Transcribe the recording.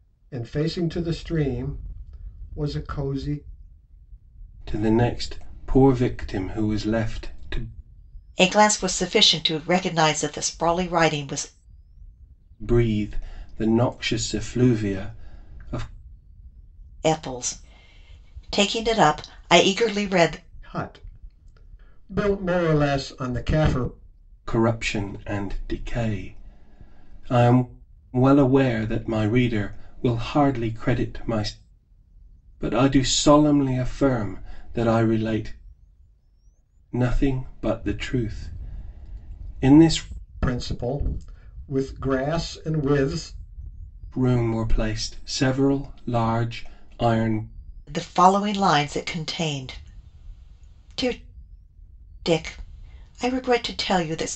and facing to the stream was a cosy to the next poor victim who was left to... A glance was sufficient to recognize that the sprawly writing was... breathe the noxious effluvia of... Ethel's. Taking it up, I eagerly read... Hut. Built more or less on the Kaffir... corruption and decay. I am well aware that my reader will hardly credit my... but I do solemnly affirm that I relate nothing but the truth. In this principle, with grass and withes, room were placed several large iron... The following lines it contained. Dear Dick, I regret to tell you that